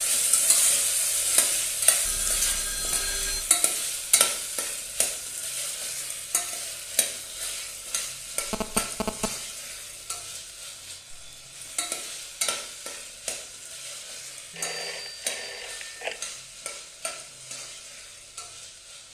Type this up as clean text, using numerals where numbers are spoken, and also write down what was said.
(no speech)